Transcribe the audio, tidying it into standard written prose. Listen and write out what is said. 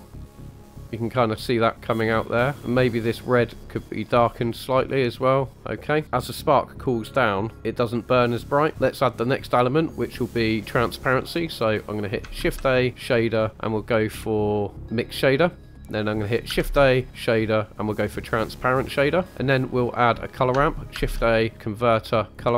You can kind of see that coming out there. And maybe this red could be darkened slightly as well. Okay, as the spark cools down, it doesn't burn as bright. Let's add the next element, which will be transparency. So I'm going to hit Shift A, shader, and we'll go for mix shader. Then I'm going to hit Shift A, shader, and we'll go for transparent shader. And then we'll add a color ramp, Shift A, converter, color